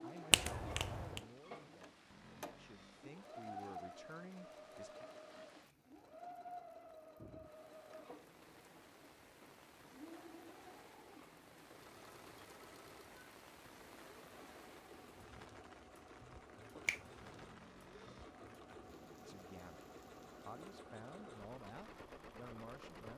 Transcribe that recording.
I myself should think we were returning his cat. So yeah, audience found and all that. Young Martian, right?